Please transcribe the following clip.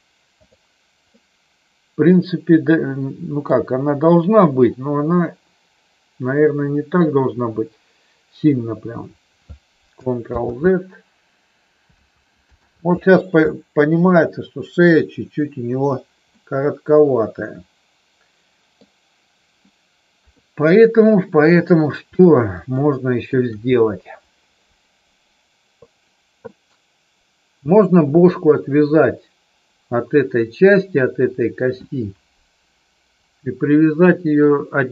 В принципе, ну как, она должна быть, но она, наверное, не так должна быть сильно прям. Ctrl-Z. Вот сейчас понимается, что шея чуть-чуть у него коротковатая. Поэтому что можно еще сделать? Можно бошку отвязать от этой части, от этой кости и привязать ее